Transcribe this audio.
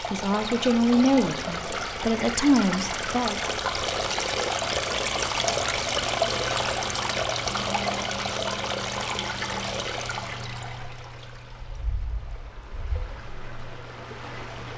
His eyes were generally merry looking, but at times sad.